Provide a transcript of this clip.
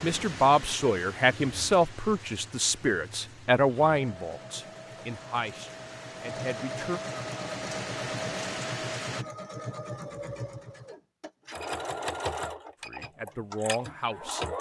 Mr. Bob Sawyer had himself purchased the spirits at a wine vault in High Street and had returned. At the wrong house.